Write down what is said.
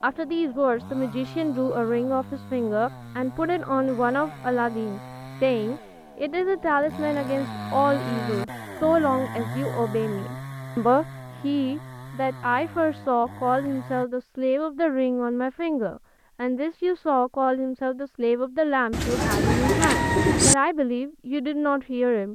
After these words, the magician drew a ring off his finger and put it on one of Aladdin, saying, "It is a talisman against all evil, so long as you obey me." Remember, he that I first saw called himself the slave of the ring on my finger, and this you saw called himself the slave of the lamp you had in your hand. But I believe you did not hear him.